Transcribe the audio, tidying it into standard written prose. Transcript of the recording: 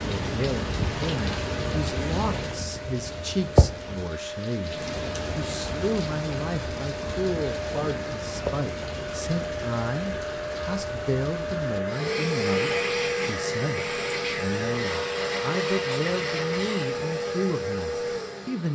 a pale companion, whose locks his cheeks wore shade, who slew my life by cruel heart despite. Said I, "Hast veiled the morn in night?" He said, "Nay, I but veiled the moon in truer half. Even